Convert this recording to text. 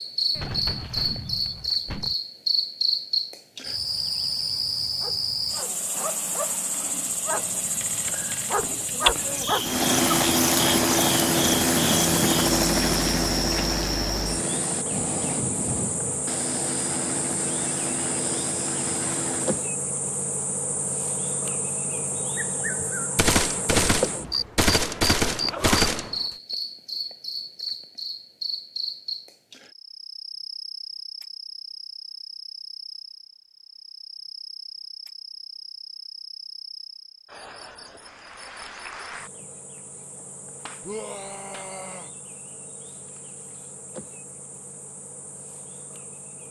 (no speech)